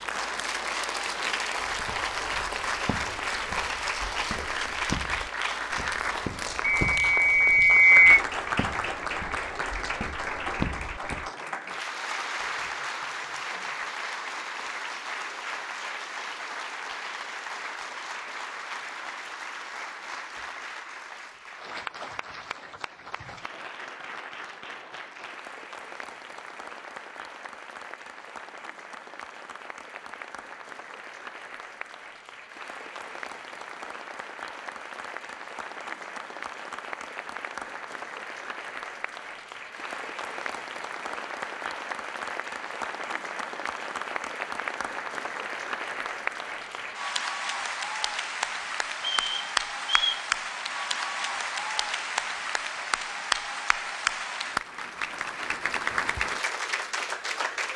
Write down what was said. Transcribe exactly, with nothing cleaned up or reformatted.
(no speech)